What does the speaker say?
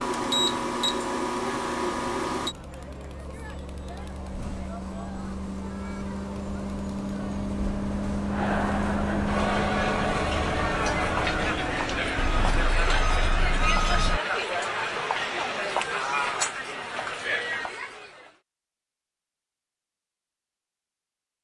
(no speech)